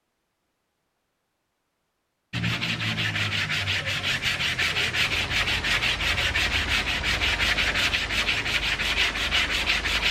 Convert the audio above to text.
(no speech)